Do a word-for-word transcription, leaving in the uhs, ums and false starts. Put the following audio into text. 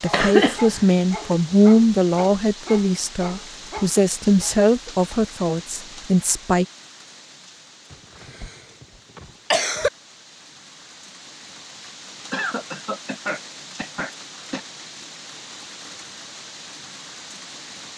the faithless man from whom the law had released her, possessed himself of her thoughts in spite.